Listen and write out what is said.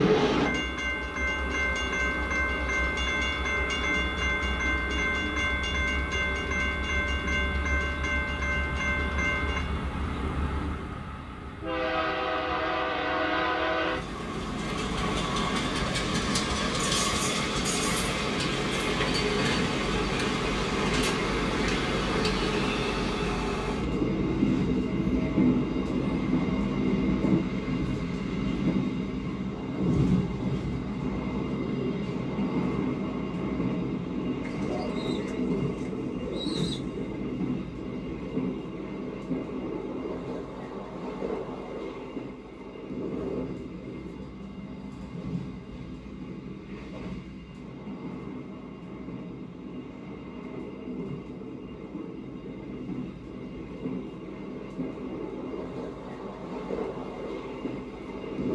(no speech)